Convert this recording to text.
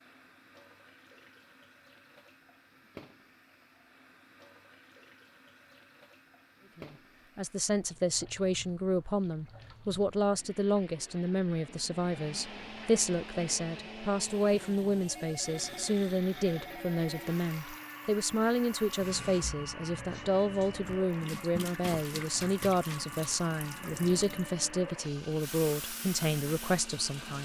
As the sense of their situation grew upon them, was what lasted the longest in the memory of the survivors. This look, they said, passed away from the women's faces sooner than it did from those of the men. They were smiling into each other's faces as if that dull vaulted room in the brim of bay were the sunny gardens of Versailles, with music and festivity all abroad, contained a request of some kind.